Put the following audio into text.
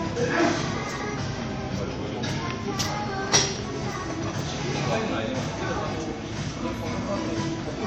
(no speech)